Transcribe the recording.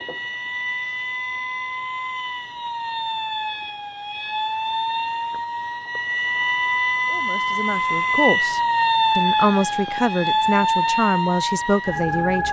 Almost as a matter of course, and almost recovered its natural charm while she spoke of Lady Rachel.